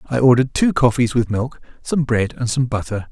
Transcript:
I ordered 2 coffees with milk, some bread and some butter,